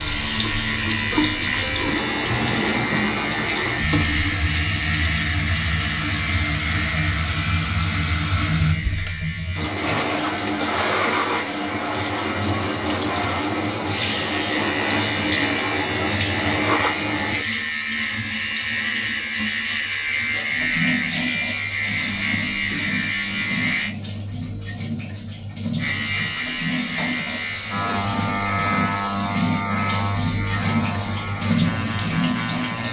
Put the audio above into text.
(no speech)